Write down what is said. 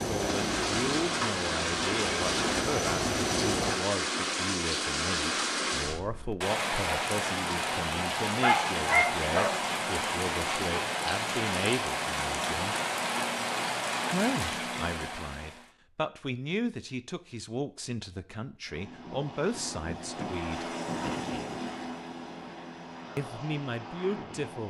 For what purpose he was coming to meet Gildersleeve, if Gildersleeve had been able to meet him. "No," I replied, "but we knew that he took his walks into the country on both sides Tweed." "Give me my beautiful